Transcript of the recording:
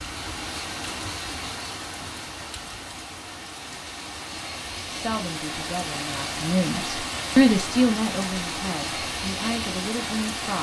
Seldom be together in the afternoons. Through the steel net over his head, the eyes of a little green frog